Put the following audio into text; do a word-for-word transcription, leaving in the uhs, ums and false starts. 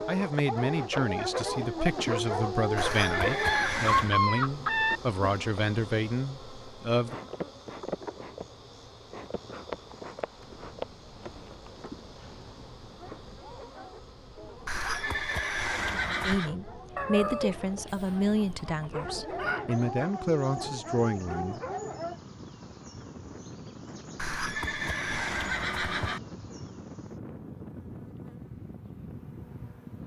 I have made many journeys to see the pictures of the brothers Van Eyck, of Memling, of Roger van der Weyden, of... Aiming made the difference of a million to Danglars. In Madame Clarence's drawing room,